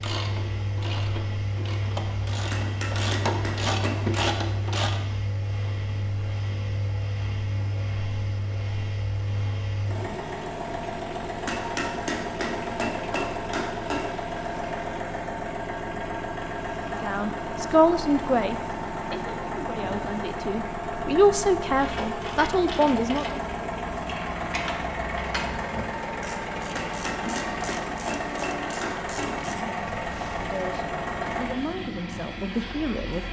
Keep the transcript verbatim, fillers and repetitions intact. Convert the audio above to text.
Scarlet and Grey. If everybody else learned it too, but you're so careful. That old bond is not. He reminded himself of the hero of